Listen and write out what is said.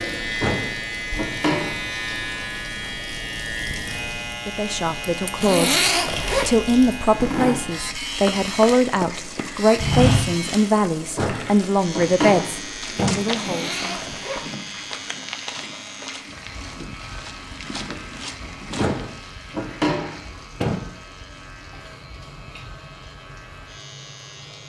With their sharp little claws, till in the proper places they had hollowed out great basins and valleys and long river beds and little holes.